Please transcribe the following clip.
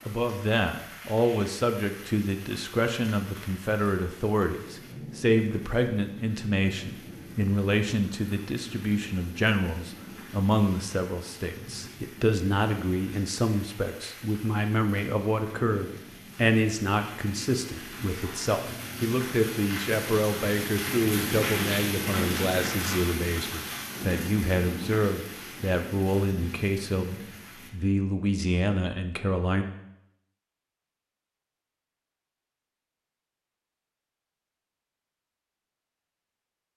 Above that, all was subject to the discretion of the Confederate authorities, save the pregnant intimation in relation to the distribution of generals among the several states. It does not agree in some respects with my memory of what occurred and is not consistent with itself. He looked at the Chaparral banker through his double magnifying glasses in amazement. That you had observed that rule in the case of the Louisiana and Carolina